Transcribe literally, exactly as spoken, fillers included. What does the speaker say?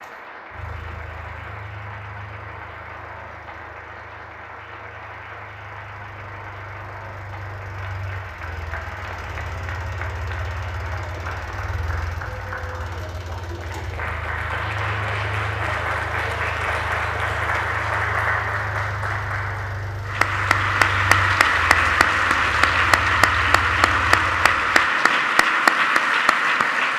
(no speech)